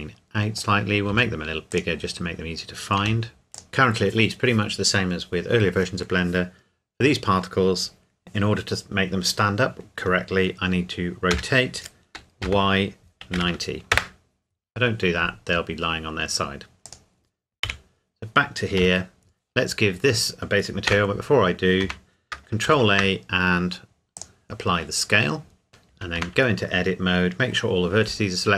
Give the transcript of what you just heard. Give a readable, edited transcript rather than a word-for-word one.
out slightly. We'll make them a little bigger just to make them easy to find. Currently, at least, pretty much the same as with earlier versions of Blender. For these particles, in order to make them stand up correctly, I need to rotate Y 90. If I don't do that, they'll be lying on their side. So back to here, let's give this a basic material, but before I do, Control A and apply the scale, and then go into edit mode, make sure all the vertices are selected.